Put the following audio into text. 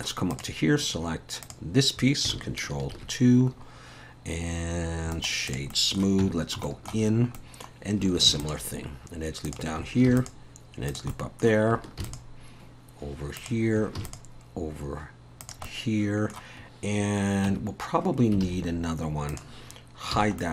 let's come up to here, select this piece, Control 2, and shade smooth. Let's go in and do a similar thing. An edge loop down here, an edge loop up there, over here, and we'll probably need another one. Hide that